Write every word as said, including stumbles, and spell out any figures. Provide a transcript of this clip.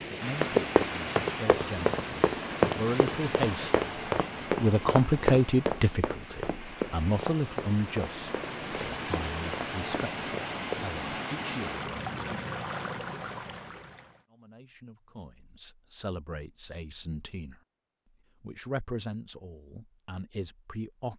Many people think they're gentle or a little hasty with a complicated difficulty and not a little unjust or highly respectful. However, each year the denomination of coins celebrates a centenary, which represents all and is preoccupied